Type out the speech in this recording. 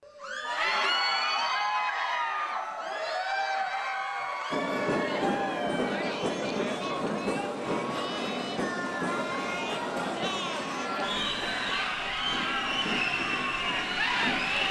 (no speech)